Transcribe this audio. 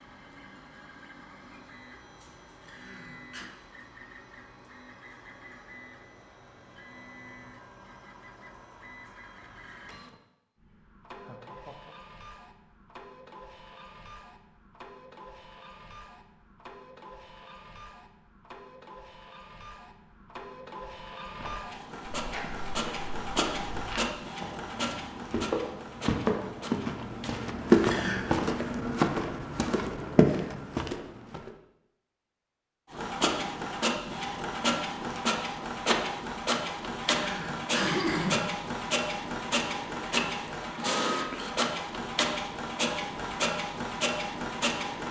(no speech)